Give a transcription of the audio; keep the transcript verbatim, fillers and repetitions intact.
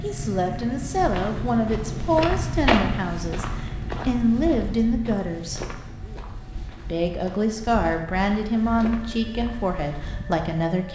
He slept in the cellar of one of its poorest tenement houses and lived in the gutters. Big Ugly Scar branded him on cheek and forehead like another